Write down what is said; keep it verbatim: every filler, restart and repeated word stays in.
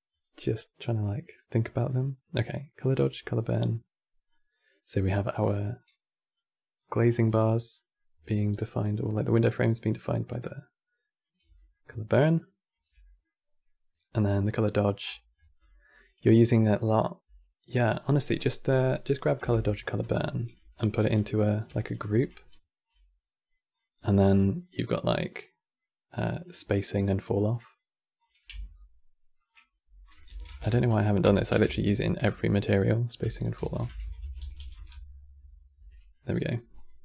just trying to like think about them. Okay, color dodge, color burn. So we have our glazing bars being defined, or like the window frames being defined by the color burn. And then the color dodge, you're using that a lot. Yeah, honestly, just uh, just grab color dodge, color burn, and put it into a like a group. And then you've got like uh, spacing and fall off. I don't know why I haven't done this. I literally use it in every material, spacing and fall off. There we go.